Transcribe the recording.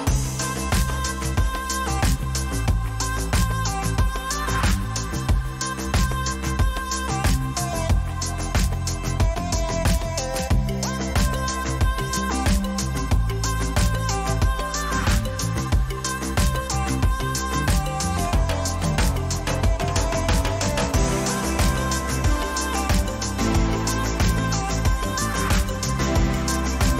(no speech)